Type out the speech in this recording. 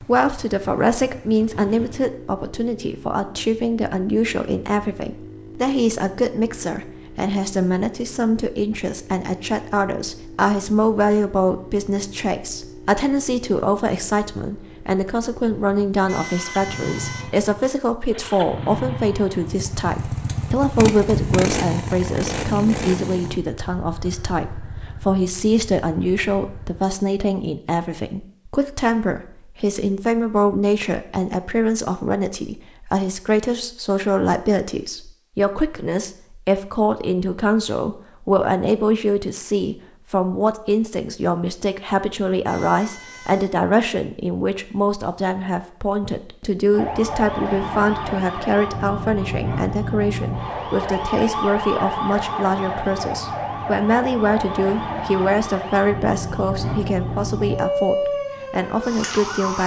Wealth to the Thoracic means unlimited opportunity for achieving the unusual in everything. That he is a good mixer and has the magnetism to interest and attract others are his most valuable business traits. A tendency to overexcitement and the consequent running down of his batteries is a physical pitfall often fatal to this type. Colorful vivid words and phrases come easily to the tongue of this type, for he sees the unusual, the fascinating in everything. Quick temper, his inflammable nature and appearance of vanity are his greatest social liabilities. Your quickness, if called into counsel, will enable you to see from what instincts your mistakes habitually arise and the direction in which most of them have pointed. To do this type will be found to have carried out furnishing and decoration with the taste worthy of much larger purses. When merely well-to-do, he wears the very best clothes he can possibly afford, and often a good deal by